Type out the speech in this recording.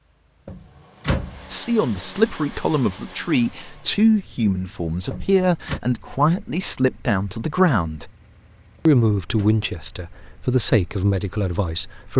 See on the slippery column of the tree, 2 human forms appear and quietly slip down to the ground. Removed to Winchester for the sake of medical advice.